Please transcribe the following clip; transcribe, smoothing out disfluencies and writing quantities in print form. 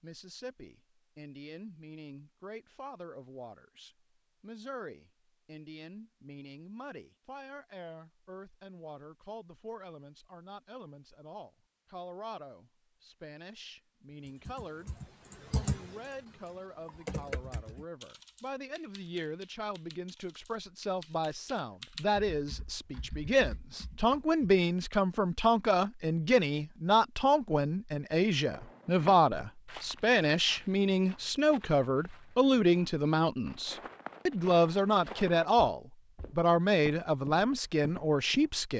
Mississippi, Indian, meaning great father of waters. Missouri, Indian, meaning muddy. Fire, air, earth, and water, called the four elements, are not elements at all. Colorado, Spanish, meaning colored, from the red color of the Colorado River. By the end of the year, the child begins to express itself by sound. That is, speech begins. Tonquin beans come from Tonka in Guinea, not Tonquin in Asia. Nevada, Spanish, meaning snow-covered, alluding to the mountains. Kid gloves are not kid at all, but are made of lambskin or sheepskin.